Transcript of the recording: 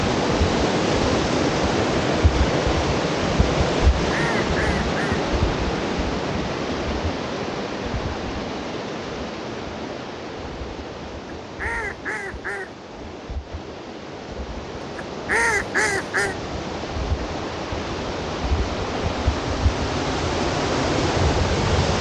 (no speech)